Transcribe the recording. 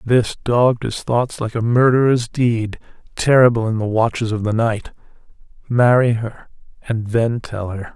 This dogged his thoughts like a murderer's deed, terrible in the watches of the night. Marry her, and then tell her.